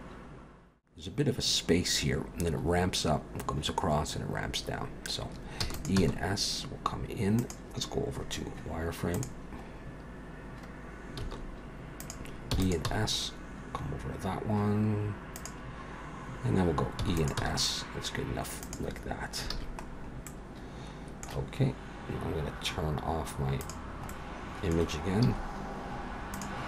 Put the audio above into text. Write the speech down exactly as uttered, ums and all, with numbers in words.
There's a bit of a space here, and then it ramps up, comes across, and it ramps down. So E and S will come in. Let's go over to wireframe. E and S, come over to that one. And then we'll go E and S. That's good enough like that. Okay, I'm going to turn off my image again.